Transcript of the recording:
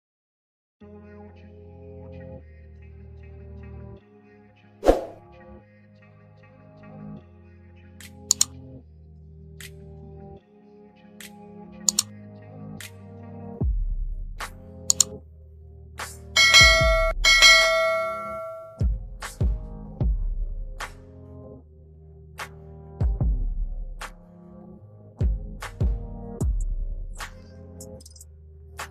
(no speech)